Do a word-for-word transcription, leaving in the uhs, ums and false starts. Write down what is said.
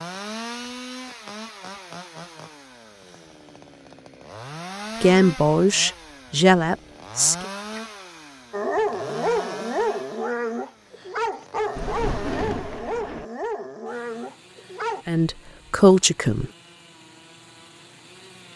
Gamboge, Jalap, and Colchicum.